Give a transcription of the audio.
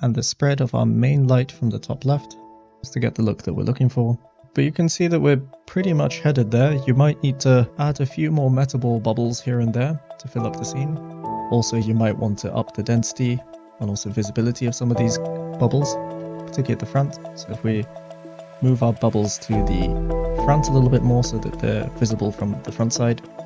and the spread of our main light from the top left, just to get the look that we're looking for. But you can see that we're pretty much headed there. You might need to add a few more metaball bubbles here and there to fill up the scene. Also, you might want to up the density and also visibility of some of these bubbles, particularly at the front. So if we move our bubbles to the front a little bit more so that they're visible from the front side,